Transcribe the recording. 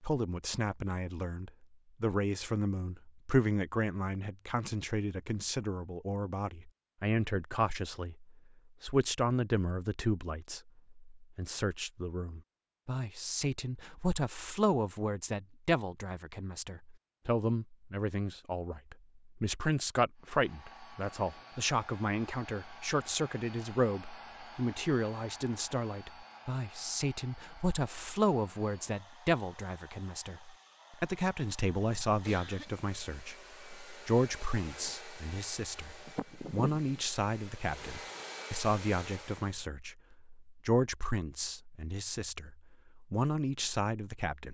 Told him what Snap and I had learned. The rays from the Moon, proving that Grantline had concentrated a considerable ore body. I entered cautiously, switched on the dimmer of the tube lights, and searched the room. By Satan, what a flow of words that devil driver can muster. Tell them everything's all right. Miss Prince got frightened, that's all. The shock of my encounter short-circuited his robe. He materialized in the starlight. By Satan, what a flow of words that devil driver can muster. At the captain's table I saw the object of my search. George Prince and his sister, one on each side of the captain. I saw the object of my search. George Prince and his sister, one on each side of the captain.